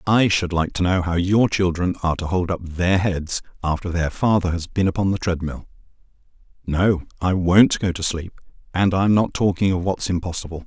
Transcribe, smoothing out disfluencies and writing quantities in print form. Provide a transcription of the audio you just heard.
I should like to know how your children are to hold up their heads after their father has been upon the treadmill. No, I won't go to sleep, and I'm not talking of what's impossible.